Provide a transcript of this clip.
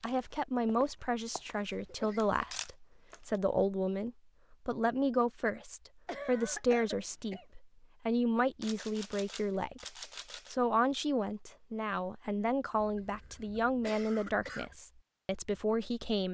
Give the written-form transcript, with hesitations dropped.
"I have kept my most precious treasure till the last," said the old woman. "But let me go first, for the stairs are steep, and you might easily break your leg." So on she went, now and then calling back to the young man in the darkness. It's before he came,